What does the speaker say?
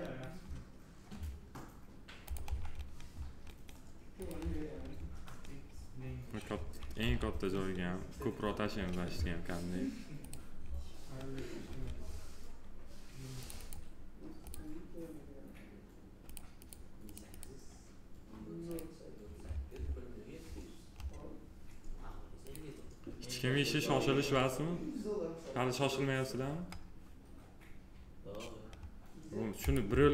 Eng katta joyga ham ko'proq tashlashgan qanday? Hech kim ishi shoshilish vasimi? Hali shoshilmayapsizlarmi? Shuni bir